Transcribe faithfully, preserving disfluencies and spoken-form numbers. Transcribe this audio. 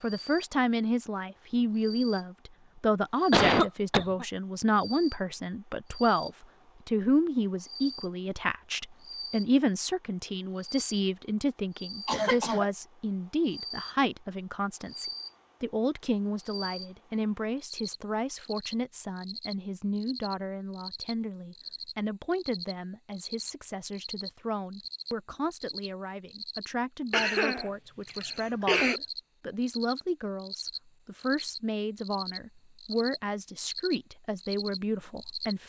For the first time in his life he really loved, though the object of his devotion was not one person, but twelve, to whom he was equally attached. And even Surcantine was deceived into thinking that this was indeed the height of inconstancy. The old king was delighted, and embraced his thrice fortunate son and his new daughter-in-law tenderly, and appointed them as his successors to the throne, who were constantly arriving, attracted by the reports which were spread abroad. But these lovely girls, the first maids of honor, were as discreet as they were beautiful, and